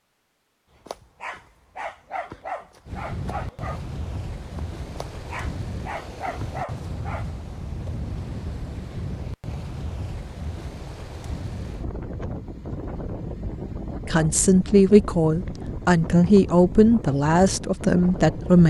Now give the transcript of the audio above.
Constantly recalled until he opened the last of them that remained.